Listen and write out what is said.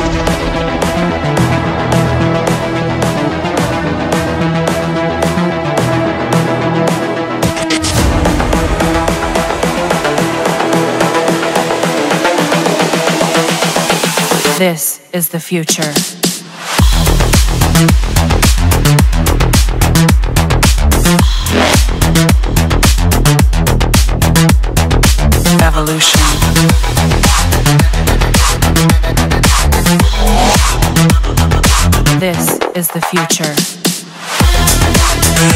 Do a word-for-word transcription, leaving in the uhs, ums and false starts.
This is the future. Evolution. This is the future.